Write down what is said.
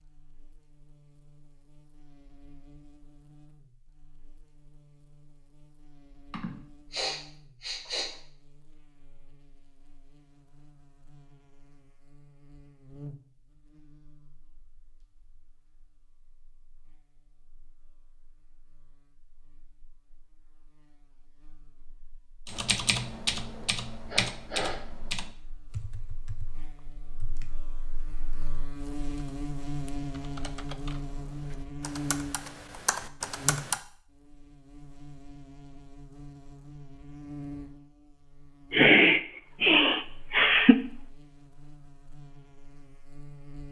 (no speech)